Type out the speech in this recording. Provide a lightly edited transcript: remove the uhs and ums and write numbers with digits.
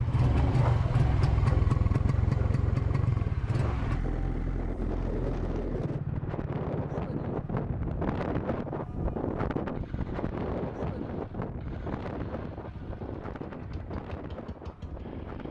(no speech)